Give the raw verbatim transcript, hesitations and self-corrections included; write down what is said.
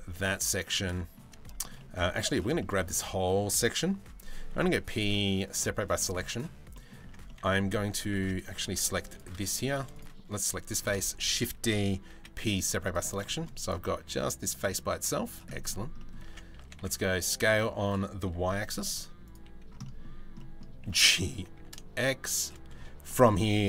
that section. Uh, actually, we're going to grab this whole section. I'm going to go P, separate by selection. I'm going to actually select this here. Let's select this face, Shift D, P, separate by selection. So I've got just this face by itself. Excellent. Let's go scale on the Y-axis. G, X. From here,